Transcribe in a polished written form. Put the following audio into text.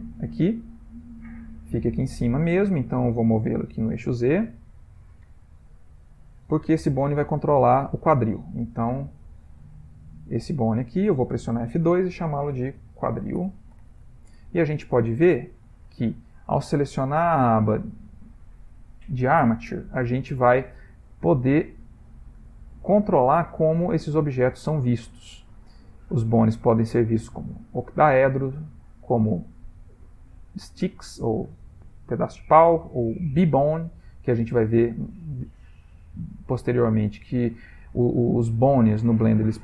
aqui. Fica aqui em cima mesmo, então eu vou movê-lo aqui no eixo Z. Porque esse bone vai controlar o quadril. Então, esse bone aqui, eu vou pressionar F2 e chamá-lo de quadril. E a gente pode ver que, ao selecionar a aba de Armature, a gente vai poder controlar como esses objetos são vistos. Os bones podem ser vistos como octaedro, como sticks, ou pedaço de pau, ou B-bone, que a gente vai ver posteriormente que os bones no Blender eles